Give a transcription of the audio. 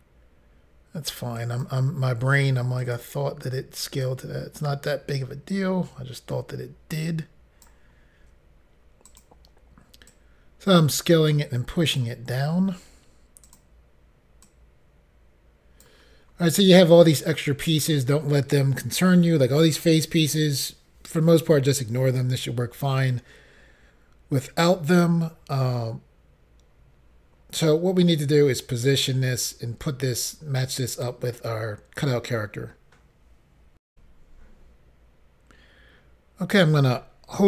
That's fine. My brain, I'm like, I thought that it scaled to that. It's not that big of a deal. I just thought that it did. So I'm scaling it and pushing it down. All right, so you have all these extra pieces. Don't let them concern you. Like all these face pieces, for the most part, just ignore them. This should work fine without them. So what we need to do is position this and put this, match this up with our cutout character. Okay, I'm going to